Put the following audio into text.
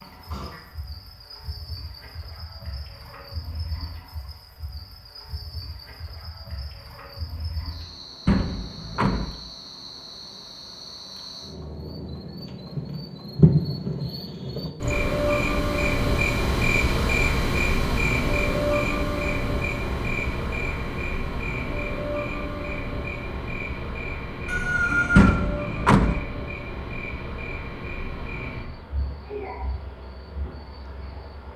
(no speech)